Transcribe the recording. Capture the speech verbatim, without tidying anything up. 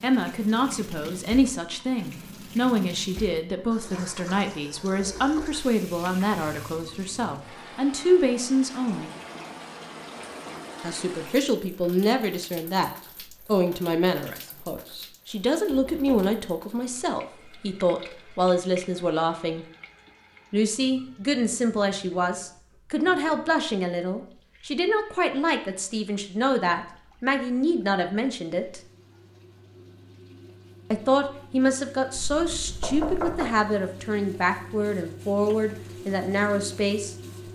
Emma could not suppose any such thing, knowing as she did that both the Mister Knightleys were as unpersuadable on that article as herself, and two basins only. As superficial people never discern that, owing to my manner, I suppose. She doesn't look at me when I talk of myself, he thought, while his listeners were laughing. Lucy, good and simple as she was, could not help blushing a little. She did not quite like that Stephen should know that. Maggie need not have mentioned it. I thought he must have got so stupid with the habit of turning backward and forward in that narrow space